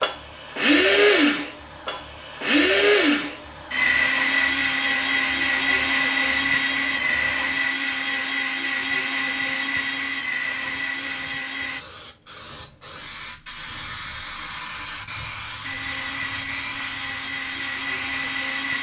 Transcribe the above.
(no speech)